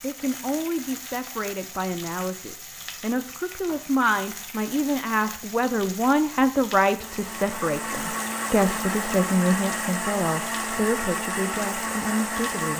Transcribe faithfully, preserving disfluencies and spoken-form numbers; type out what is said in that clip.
they can only be separated by analysis, and a scrupulous mind might even ask whether one has the right to separate them. Guests with a strikingly handsome fellow, they approachably dressed and unmistakably